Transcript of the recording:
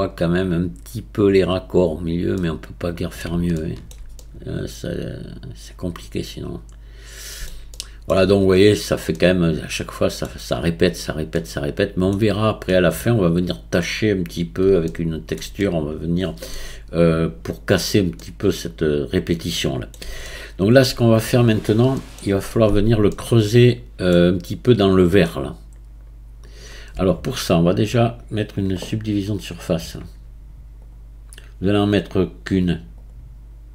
On voit quand même un petit peu les raccords au milieu, mais on peut pas guère faire mieux. Hein. C'est compliqué sinon. Voilà, donc vous voyez, ça fait quand même, à chaque fois, ça répète, mais on verra après à la fin, on va venir tâcher un petit peu avec une texture, on va venir pour casser un petit peu cette répétition là. Donc là, ce qu'on va faire maintenant, il va falloir venir le creuser un petit peu dans le vert là. Alors pour ça, on va déjà mettre une subdivision de surface. Vous allez en mettre qu'une.